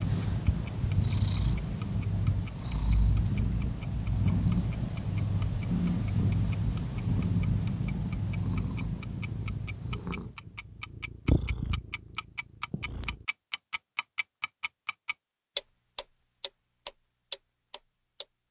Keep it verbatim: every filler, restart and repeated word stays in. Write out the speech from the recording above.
(no speech)